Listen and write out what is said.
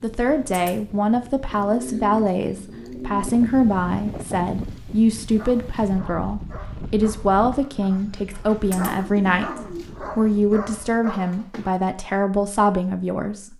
The third day, one of the palace valets, passing her by, said, "You stupid peasant girl, it is well the king takes opium every night, or you would disturb him by that terrible sobbing of yours."